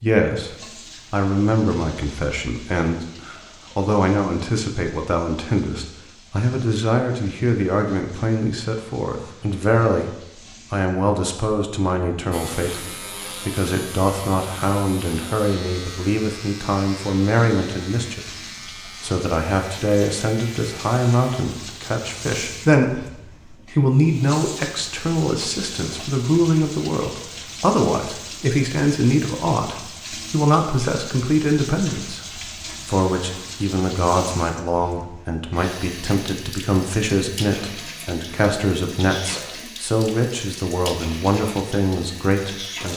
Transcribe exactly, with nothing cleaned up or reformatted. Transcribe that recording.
Yes, I remember my confession, and, although I now anticipate what thou intendest, I have a desire to hear the argument plainly set forth. And verily, I am well disposed to mine eternal fate, because it doth not hound and hurry me, but leaveth me time for merriment and mischief, so that I have today ascended this high mountain to catch fish. Then he will need no external assistance for the ruling of the world. Otherwise, if he stands in need of aught, he will not possess complete independence, for which even the gods might long, and might be tempted to become fishers in it, and casters of nets. So rich is the world in wonderful things, great and